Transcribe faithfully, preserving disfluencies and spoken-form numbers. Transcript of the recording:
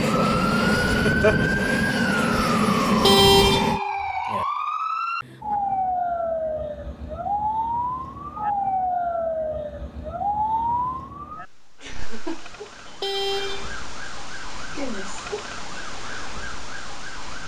Goodness.